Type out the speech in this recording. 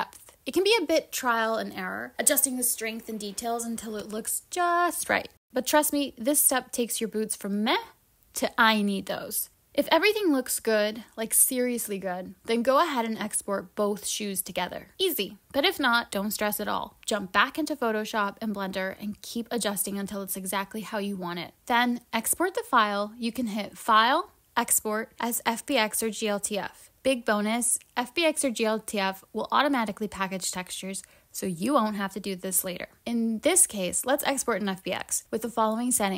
depth. It can be a bit trial and error, adjusting the strength and details until it looks just right. But trust me, this step takes your boots from meh to I need those. If everything looks good, like seriously good, then go ahead and export both shoes together. Easy. But if not, don't stress at all. Jump back into Photoshop and Blender and keep adjusting until it's exactly how you want it. Then export the file. You can hit File, Export as FBX or GLTF. Big bonus, FBX or GLTF will automatically package textures, so you won't have to do this later. In this case, let's export in FBX with the following settings.